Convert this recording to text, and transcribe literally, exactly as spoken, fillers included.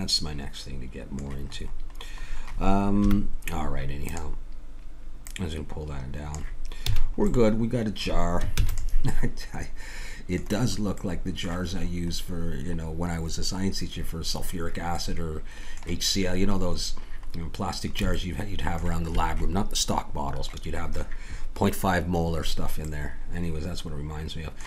That's my next thing to get more into. Um, all right, anyhow, I was going to pull that down. We're good. We got a jar. It does look like the jars I used for, you know, when I was a science teacher for sulfuric acid or H C L. You know those you know, plastic jars you'd, you'd have around the lab room. Not the stock bottles, but you'd have the zero point five molar stuff in there. Anyways, that's what it reminds me of.